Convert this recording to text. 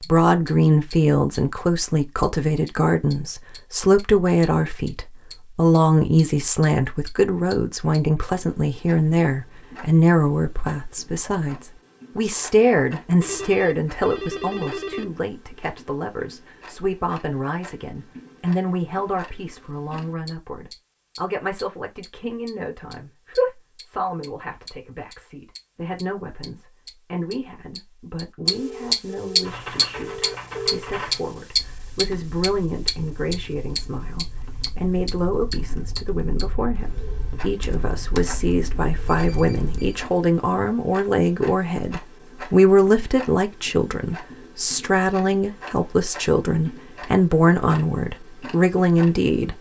Broad green fields and closely cultivated gardens sloped away at our feet, a long, easy slant with good roads winding pleasantly here and there, and narrower paths besides. We stared and stared until it was almost too late to catch the levers, sweep off and rise again, and then we held our peace for a long run upward. "I'll get myself elected king in no time. Solomon will have to take a back seat." They had no weapons, and we had, but we had no wish to shoot. He stepped forward with his brilliant, ingratiating smile and made low obeisance to the women before him. Each of us was seized by 5 women, each holding arm or leg or head. We were lifted like children, straddling helpless children, and borne onward, wriggling indeed,